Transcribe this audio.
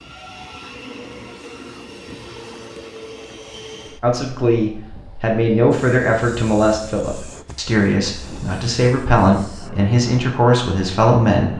House of Glee had made no further effort to molest Philip. Mysterious, not to say repellent, in his intercourse with his fellow men,